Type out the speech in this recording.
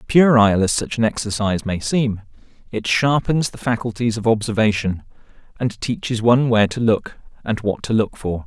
Puerile as such an exercise may seem, it sharpens the faculties of observation and teaches one where to look and what to look for.